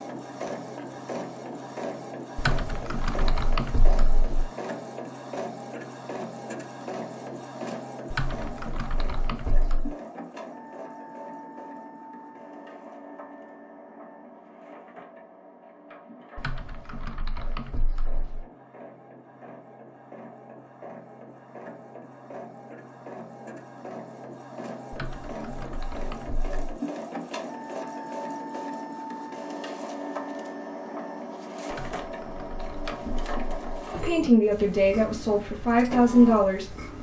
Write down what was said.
Painting the other day that was sold for $5,000.